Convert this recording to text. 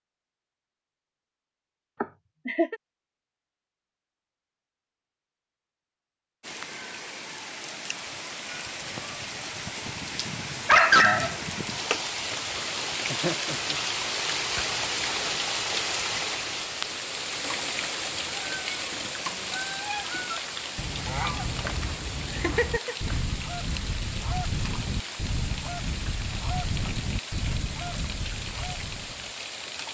(no speech)